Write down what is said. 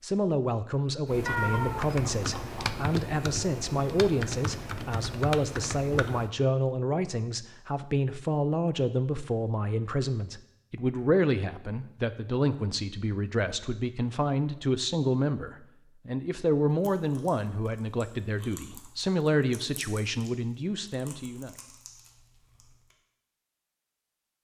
Similar welcomes awaited me in the provinces, and ever since my audiences, as well as the sale of my journal and writings, have been far larger than before my imprisonment. It would rarely happen that the delinquency to be redressed would be confined to a single member, and if there were more than one who had neglected their duty, similarity of situation would induce them to unite.